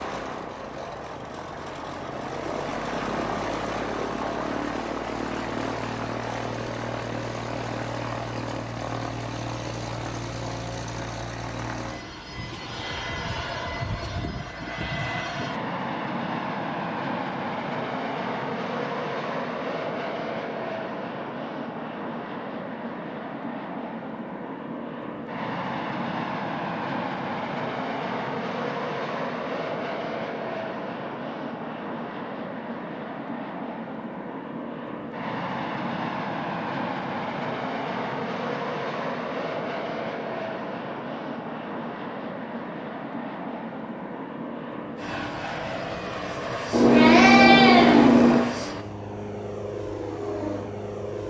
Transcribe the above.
(no speech)